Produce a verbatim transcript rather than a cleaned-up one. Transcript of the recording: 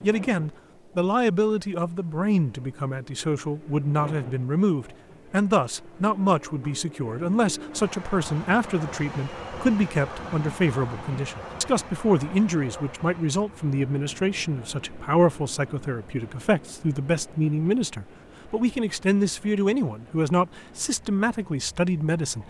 Yet again, the liability of the brain to become antisocial would not have been removed, and thus not much would be secured unless such a person after the treatment could be kept under favorable conditions. Discussed before the injuries which might result from the administration of such powerful psychotherapeutic effects through the best-meaning minister, but we can extend this fear to anyone who has not systematically studied medicine